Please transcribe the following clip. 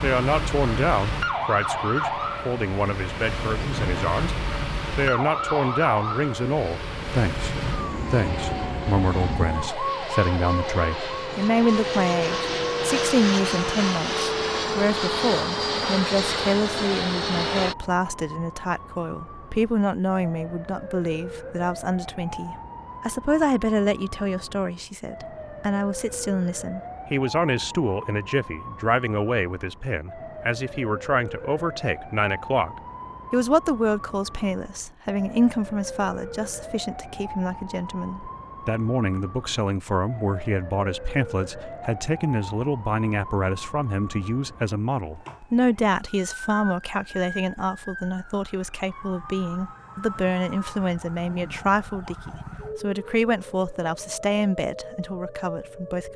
"They are not torn down," cried Scrooge, holding one of his bed curtains in his arms. "They are not torn down, rings and all." Thanks, murmured old Grannis, setting down the tray. "You may look my age, 16 years and 10 months, whereas before, when dressed carelessly and with my hair plastered in a tight coil, people not knowing me would not believe that I was under 20. "I suppose I had better let you tell your story," she said, "and I will sit still and listen." He was on his stool in a jiffy, driving away with his pen, as if he were trying to overtake 9 o'clock. He was what the world calls penniless, having an income from his father just sufficient to keep him like a gentleman. That morning, the book-selling firm where he had bought his pamphlets had taken his little binding apparatus from him to use as a model. No doubt he is far more calculating and artful than I thought he was capable of being. The burn and influenza made me a trifle dicky, so a decree went forth that I was to stay in bed until recovered from both